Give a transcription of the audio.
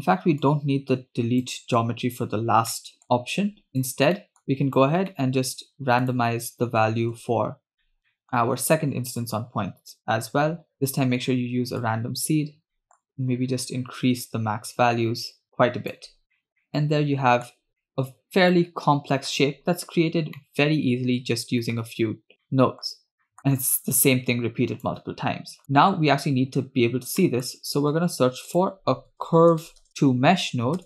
In fact, we don't need the delete geometry for the last option. Instead, we can go ahead and just randomize the value for our second instance on points as well. This time, make sure you use a random seed. Maybe just increase the max values quite a bit. And there you have a fairly complex shape that's created very easily just using a few nodes. And it's the same thing repeated multiple times. Now we actually need to be able to see this. So we're going to search for a curve to mesh node.